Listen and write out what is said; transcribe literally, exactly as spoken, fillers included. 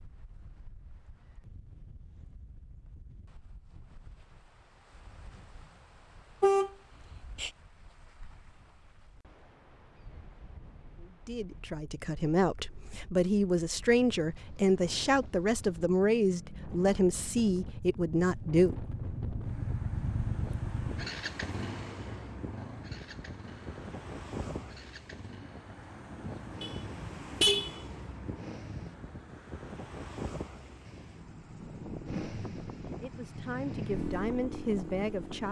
Did try to cut him out, but he was a stranger, and the shout the rest of them raised let him see it would not do. It was time to give Diamond his bag of chocolate.